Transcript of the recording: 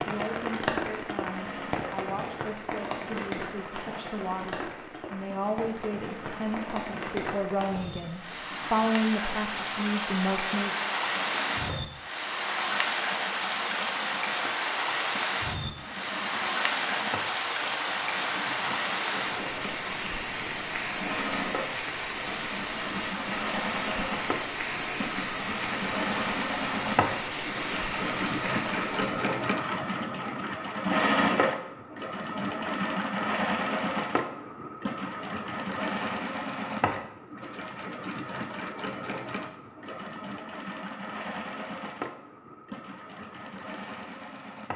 I watch her studiously touch the water, and they always waited 10 seconds before rowing again, following the practice used in most navies.